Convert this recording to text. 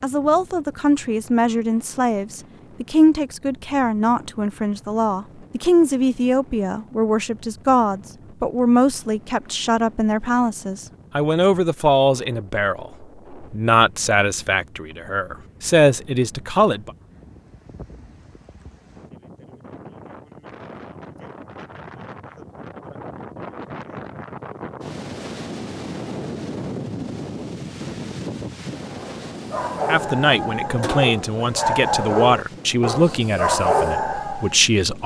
As the wealth of the country is measured in slaves, the king takes good care not to infringe the law. The kings of Ethiopia were worshipped as gods, but were mostly kept shut up in their palaces. I went over the falls in a barrel. Not satisfactory to her. Says it is to call it. Half the night when it complains and wants to get to the water, she was looking at herself in it, which she is